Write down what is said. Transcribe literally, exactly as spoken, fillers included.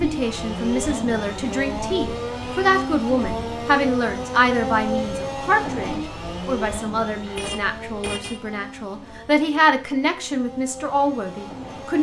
invitation from Missus Miller to drink tea, for that good woman, having learnt either by means of Partridge, or by some other means natural or supernatural, that he had a connection with Mister Allworthy, could